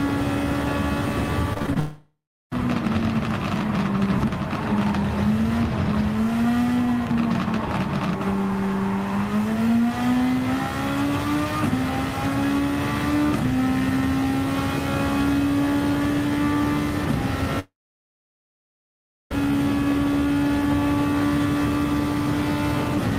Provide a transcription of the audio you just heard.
(no speech)